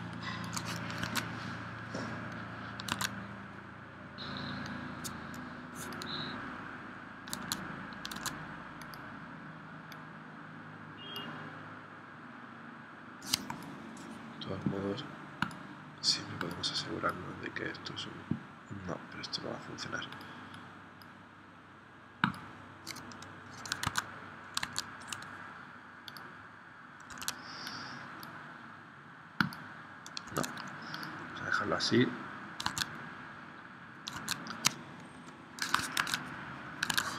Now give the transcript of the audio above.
De todos modos, siempre podemos asegurarnos de que esto es un... No, pero esto no va a funcionar. No. Vamos a dejarlo así.